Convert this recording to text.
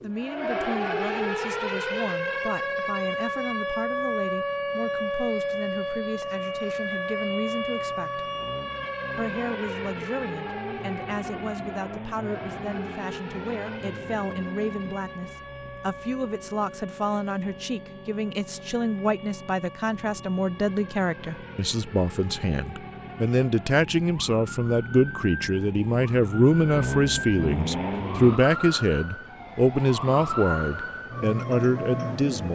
The meeting between the brother and sister was warm, but, by an effort on the part of the lady, more composed than her previous agitation had given reason to expect. Her hair was luxuriant, and as it was without the powder it was then the fashion to wear, it fell in raven blackness. A few of its locks had fallen on her cheek, giving its chilling whiteness by the contrast a more deadly character. Mrs. Boffin's hand, and then detaching himself from that good creature that he might have room enough for his feelings, threw back his head, opened his mouth wide, and uttered a dismal